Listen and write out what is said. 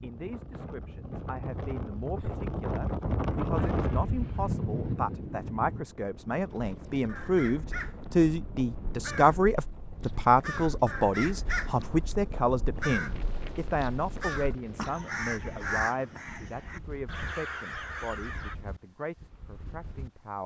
In these descriptions I have been the more particular, because it is not impossible but that microscopes may at length be improved to the discovery of the particles of bodies on which their colours depend, if they are not already in some measure arrived to that degree of perfection, bodies which have the greatest protracting power